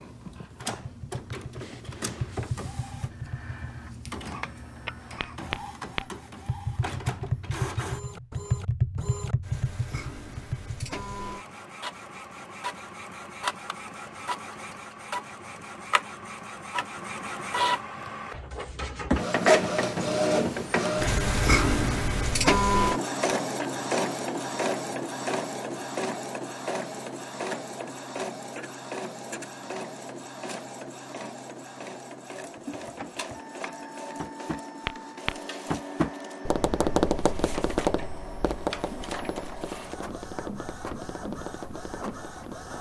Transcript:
(no speech)